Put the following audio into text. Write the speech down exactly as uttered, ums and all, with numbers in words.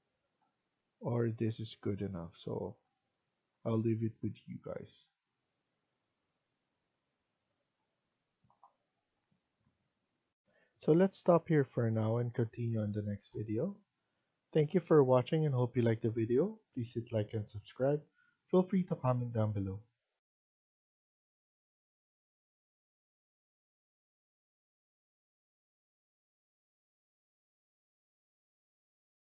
or this is good enough. So I'll leave it with you guys. So let's stop here for now and continue on the next video. Thank you for watching and hope you liked the video. Please hit like and subscribe. Feel free to comment down below.